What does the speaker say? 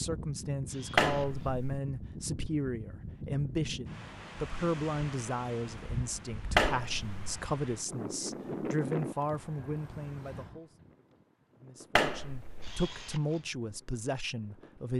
circumstances called by men superior, ambition, the purblind desires of instinct, passions, covetousness, driven far from Gwynplaine by the wholesome misfortune, took tumultuous possession of his